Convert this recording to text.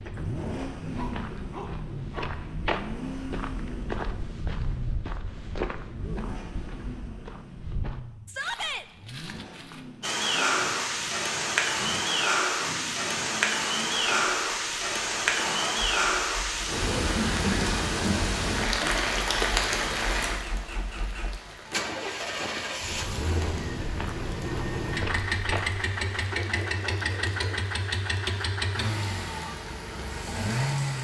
(no speech)